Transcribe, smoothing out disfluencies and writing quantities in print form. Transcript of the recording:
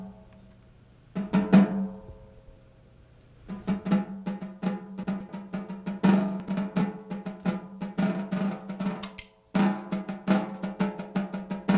(no speech)